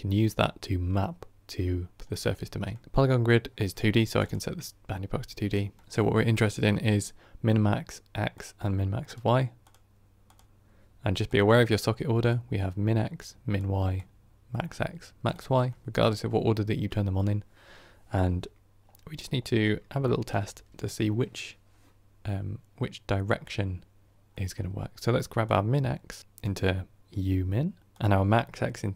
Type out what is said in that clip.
You can use that to map to the surface domain. The polygon grid is 2D, so I can set this bounding box to 2D. So what we're interested in is min-max x and min-max of y. And just be aware of your socket order. We have min-x, min-y, max-x, max-y, regardless of what order that you turn them on in. And we just need to have a little test to see which direction is going to work. So let's grab our min-x into u-min and our max-x